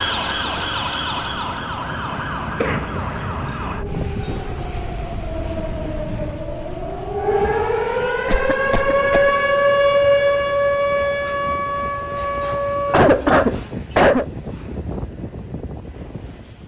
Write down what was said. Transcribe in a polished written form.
(no speech)